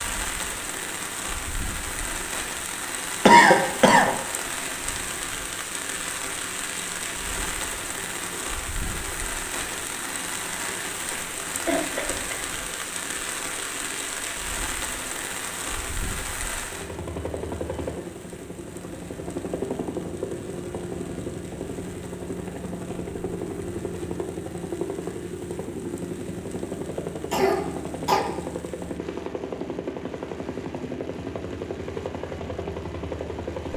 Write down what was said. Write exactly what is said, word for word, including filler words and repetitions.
(no speech)